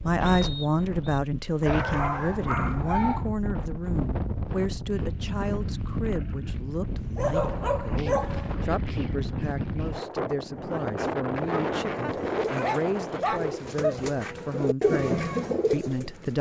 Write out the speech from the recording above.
My eyes wandered about until they became riveted on one corner of the room, where stood a child's crib which looked like gold. Shopkeepers packed most of their supplies for a new chicken and raised the price of those left for home trade. Treatment, the